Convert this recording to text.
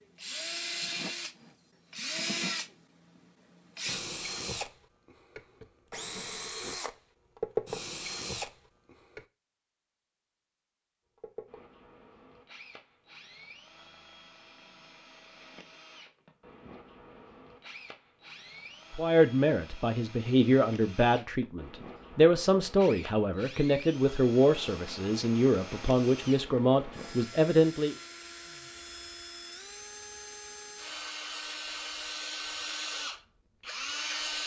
Acquired merit by his behavior under bad treatment. There was some story, however, connected with her war services in Europe upon which Miss Grammont was evidently...